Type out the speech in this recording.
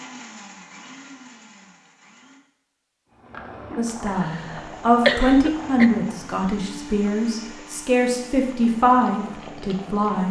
The star. Of 20,000 Scottish spears, scarce 55 did fly.